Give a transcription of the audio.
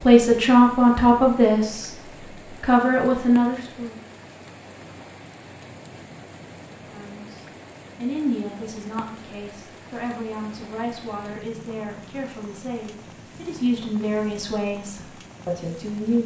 Place a chomp on top of this. Cover it with another spoon. In India, this is not the case. For every ounce of rice water is there carefully saved. It is used in various ways.